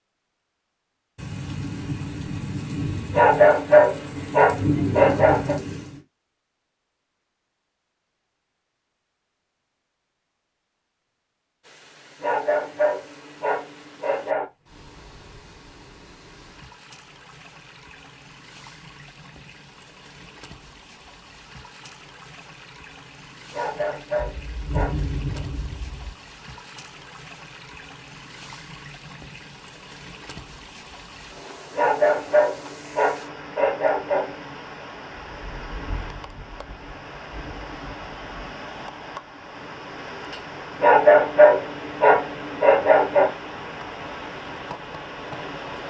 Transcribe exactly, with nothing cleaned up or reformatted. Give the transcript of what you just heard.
Yeah.